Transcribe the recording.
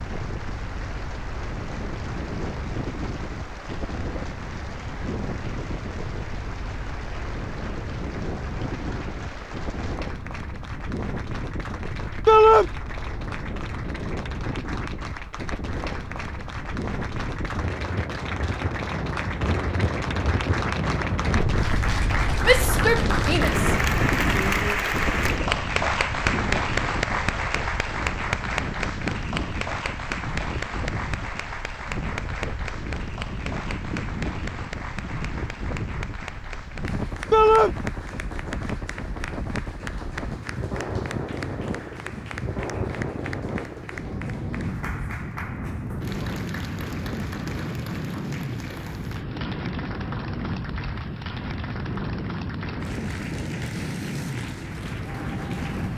Mr. Venus! Philip!